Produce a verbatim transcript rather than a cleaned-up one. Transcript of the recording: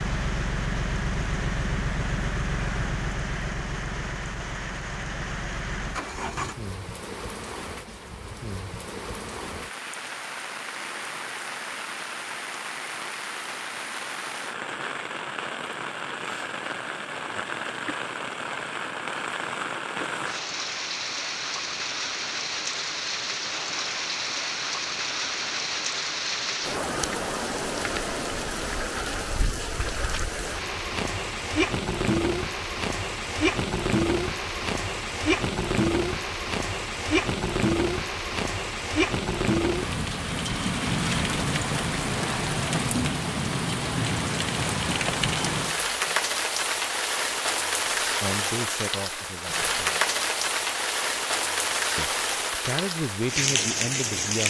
The carriage was waiting at the end of the via